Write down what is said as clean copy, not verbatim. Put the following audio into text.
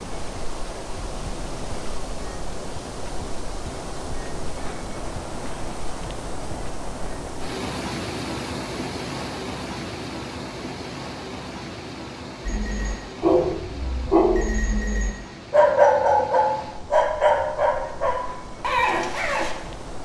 (no speech)